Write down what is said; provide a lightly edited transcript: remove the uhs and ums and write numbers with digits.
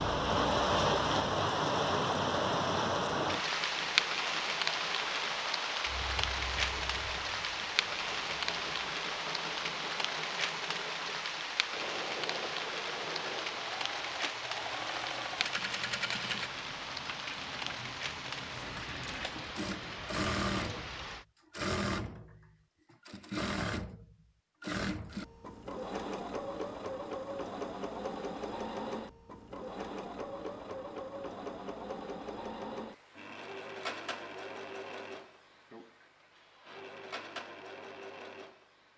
(no speech)